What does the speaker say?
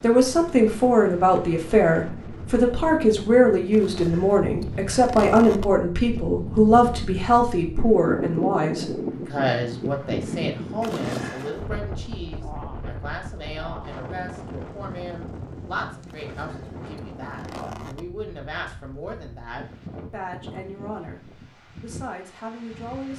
There was something foreign about the affair, for the park is rarely used in the morning, except by unimportant people who love to be healthy, poor, and wise. Because what they say at home is a little bread and cheese, a glass of ale, and a rest to a poor man. Lots of great houses would give you that, and we wouldn't have asked for more than that. Badge and Your Honor. Besides, having the jolliest